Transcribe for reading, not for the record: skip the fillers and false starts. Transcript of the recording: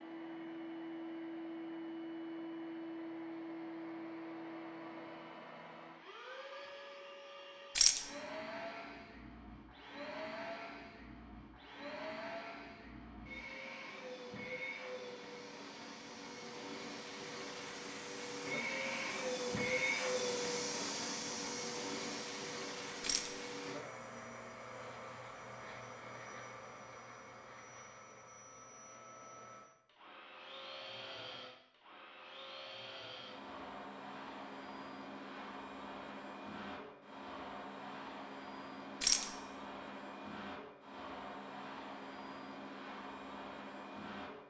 (no speech)